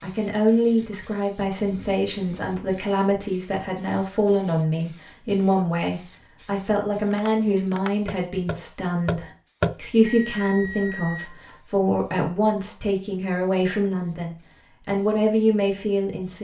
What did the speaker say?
I can only describe my sensations under the calamities that had now fallen on me. In one way, I felt like a man whose mind had been stunned. Excuse you can think of for at once taking her away from London, and whatever you may feel in